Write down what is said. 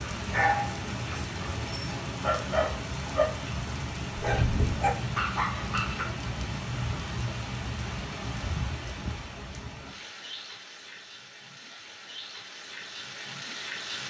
(no speech)